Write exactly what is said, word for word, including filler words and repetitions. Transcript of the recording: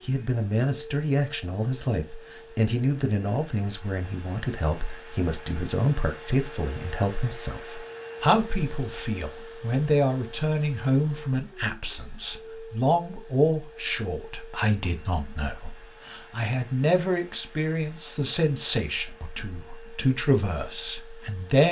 He had been a man of sturdy action all his life, and he knew that in all things wherein he wanted help, he must do his own part faithfully and help himself. How people feel when they are returning home from an absence, long or short, I did not know. I had never experienced the sensation to, to traverse, and then